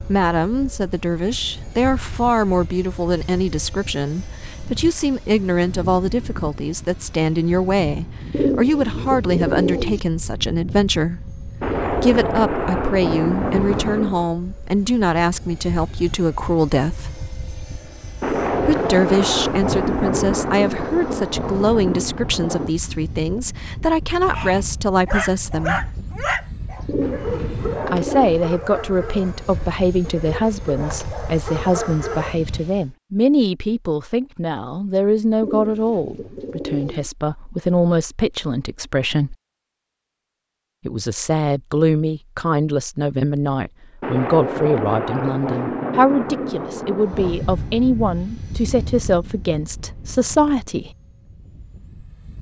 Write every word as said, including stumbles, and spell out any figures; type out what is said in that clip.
"Madam," said the dervish, "they are far more beautiful than any description; but you seem ignorant of all the difficulties that stand in your way, or you would hardly have undertaken such an adventure. Give it up, I pray you, and return home, and do not ask me to help you to a cruel death." "Good dervish," answered the Princess, "I have heard such glowing descriptions of these three things that I cannot rest till I possess them." I say they have got to repent of behaving to their husbands as their husbands behave to them. "Many people think now there is no God at all," returned Hesper, with an almost petulant expression. It was a sad, gloomy, kindless November night when Godfrey arrived in London. How ridiculous it would be of any one to set herself against society!